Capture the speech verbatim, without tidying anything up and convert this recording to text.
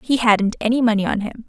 He hadn't any money on him.